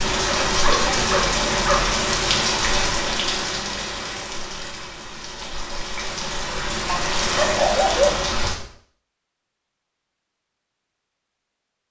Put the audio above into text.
(no speech)